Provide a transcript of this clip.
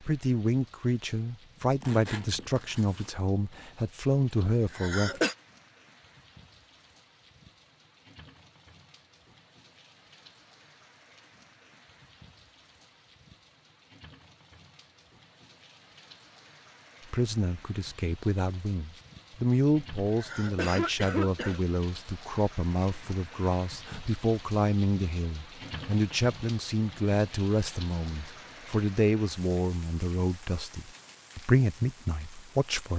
pretty winged creature, frightened by the destruction of its home, had flown to her for refuge. Prisoner could escape without wings. The mule paused in the light shadow of the willows to crop a mouthful of grass before climbing the hill, and the chaplain seemed glad to rest a moment, for the day was warm and the road dusty. Spring at midnight, watch for